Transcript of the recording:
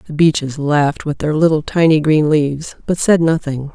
The beeches laughed with their little tiny green leaves, but said nothing.